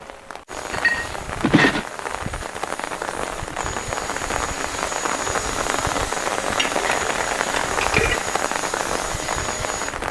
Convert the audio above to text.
(no speech)